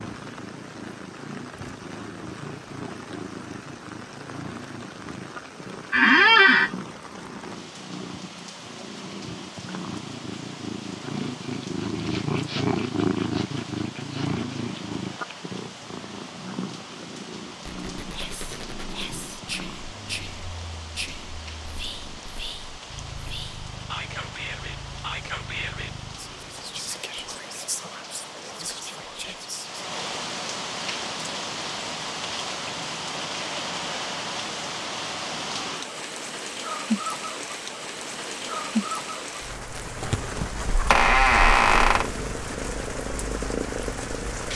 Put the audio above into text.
(no speech)